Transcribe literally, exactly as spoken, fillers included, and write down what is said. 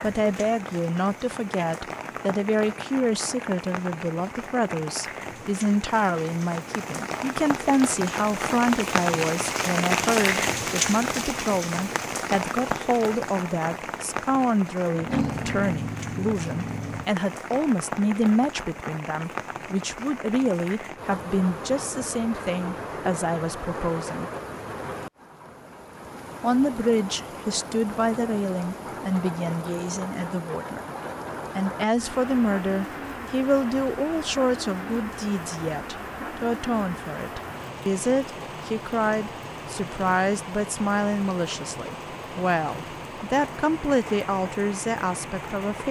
But I beg you not to forget that the very curious secret of your beloved brothers is entirely in my keeping. You can fancy how frantic I was when I heard that Marfa Petrovna had got hold of that scoundrelly attorney, Luzhin, and had almost made a match between them, which would really have been just the same thing as I was proposing. On the bridge he stood by the railing and began gazing at the water. And as for the murder, he will do all sorts of good deeds yet, to atone for it. Is it? He cried, surprised but smiling maliciously. Well, that completely alters the aspect of affairs.